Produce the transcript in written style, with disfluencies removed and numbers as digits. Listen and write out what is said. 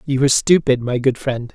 You were stupid, my good friend.